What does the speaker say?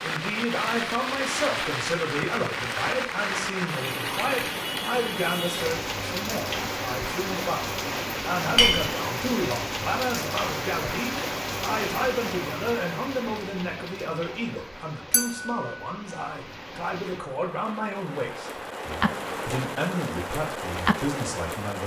Indeed, I found myself considerably unopened by it, and seeing a little quiet, I began the search some more. I soon found it, and having cut down 2 long ladders out of galley, I tied them together and hung them over the neck of the other eagle, and the 2 smaller ones I tied with a cord round my own waist. The eminently practical and businesslike man